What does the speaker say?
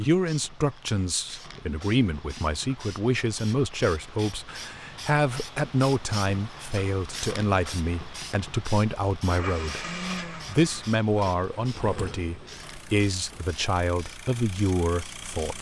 Your instructions, in agreement with my secret wishes and most cherished hopes, have at no time failed to enlighten me and to point out my road. This memoir on property is the child of your thought.